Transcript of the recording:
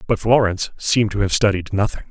But Florence seemed to have studied nothing.